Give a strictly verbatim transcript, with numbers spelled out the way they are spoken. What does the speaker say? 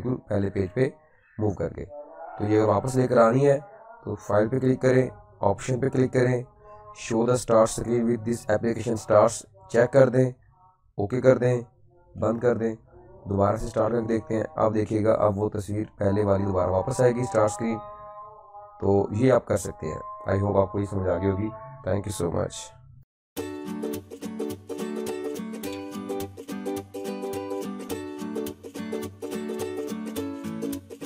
पहले पेज पे मूव करके। तो ये वापस लेकर आनी है तो फाइल पे क्लिक करें, ऑप्शन पे क्लिक करें, show the start screen with this application starts check कर दें, ओके कर दें, बंद कर दें, दोबारा से स्टार्ट करके देखते हैं। अब देखिएगा अब वो तस्वीर पहले वाली दोबारा वापस आएगी स्टार्ट स्क्रीन। तो ये आप कर सकते हैं। आई होप आपको ये समझ आ गई होगी। Thank you so much.